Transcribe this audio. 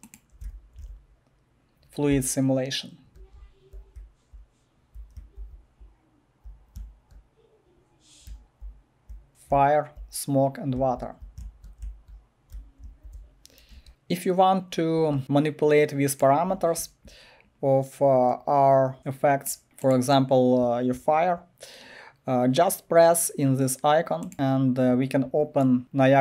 fluid simulation. Fire, smoke and water. If you want to manipulate these parameters of our effects, for example your fire, just press in this icon and we can open Niagara